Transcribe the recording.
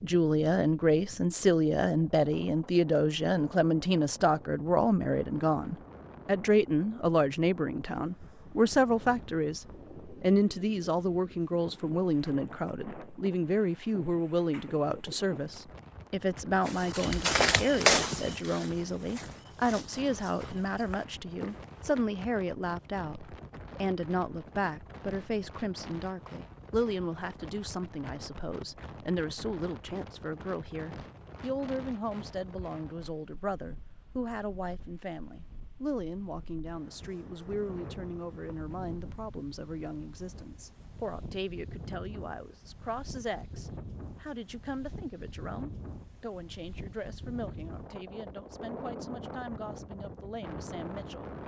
Julia and Grace and Celia and Betty and Theodosia and Clementina Stockard were all married and gone. At Drayton, a large neighboring town, were several factories, and into these all the working girls from Willington had crowded, leaving very few who were willing to go out to service. "If it's about my going to see Harriet," said Jerome easily, "I don't see as how it can matter much to you." Suddenly Harriet laughed out. Anne did not look back, but her face crimsoned darkly. "Lillian will have to do something, I suppose, and there is so little chance for a girl here." The old Irving homestead belonged to his older brother, who had a wife and family. Lillian, walking down the street, was wearily turning over in her mind the problems of her young existence. "Poor Octavia could tell you I was as cross as X. How did you come to think of it, Jerome? Go and change your dress for milking, Octavia, and don't spend quite so much time gossiping up the lane with Sam Mitchell.